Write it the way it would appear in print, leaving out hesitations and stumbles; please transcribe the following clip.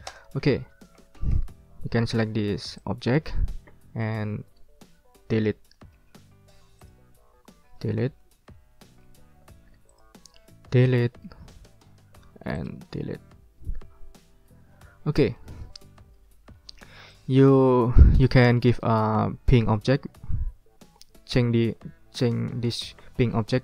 Okay, you can select this object and delete. And delete. Okay, you can give a ping object, change this ping object